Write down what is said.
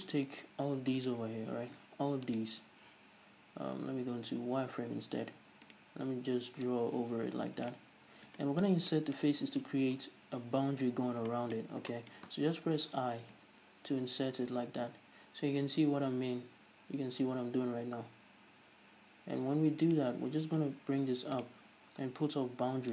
take all of these over here, right? All of these. Let me go into wireframe instead. Let me just draw over it like that. And we're going to insert the faces to create a boundary going around it, okay? So just press I to insert it like that. So you can see what I mean. You can see what I'm doing right now. And when we do that, we're just going to bring this up and put our boundary